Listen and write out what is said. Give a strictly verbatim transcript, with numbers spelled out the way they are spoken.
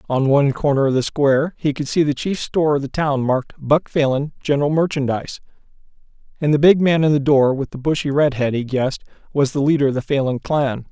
On one corner of the square, he could see the chief store of the town marked Buck Phelan General Merchandise. And the big man in the door with the bushy redhead, he guessed, was the leader of the Phelan clan.